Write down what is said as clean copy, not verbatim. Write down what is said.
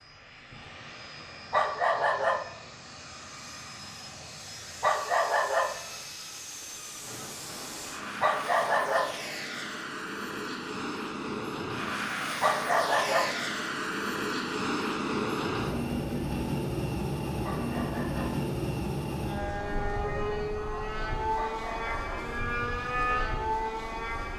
(no speech)